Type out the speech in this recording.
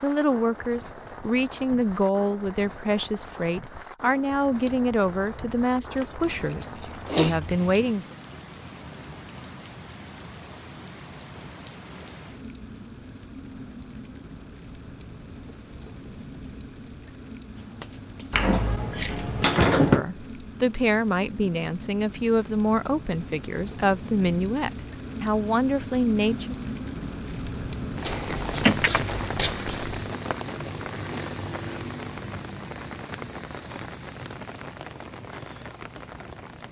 The little workers, reaching the goal with their precious freight, are now giving it over to the master pushers, who have been waiting. The pair might be dancing a few of the more open figures of the minuet. How wonderfully nature...